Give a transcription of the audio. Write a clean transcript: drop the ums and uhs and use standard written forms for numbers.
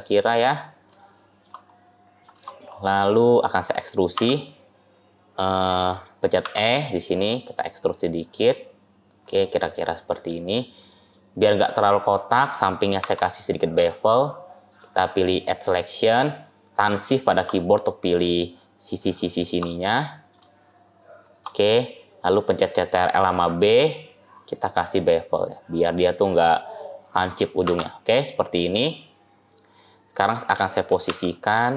kira ya. Lalu akan saya ekstrusi. Pencet E di sini, kita ekstrusi dikit. Oke, kira-kira seperti ini. Biar nggak terlalu kotak, sampingnya saya kasih sedikit bevel. Kita pilih Add Selection, Tahan Shift pada keyboard untuk pilih sisi-sisi sininya. Oke, lalu pencet Ctrl sama B, kita kasih bevel ya, biar dia tuh nggak hancip ujungnya. Oke, seperti ini. Sekarang akan saya posisikan